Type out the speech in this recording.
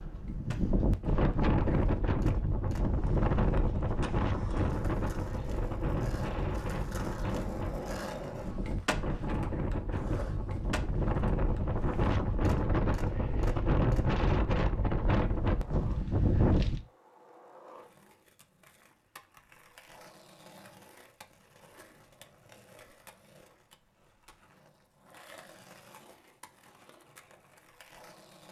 (no speech)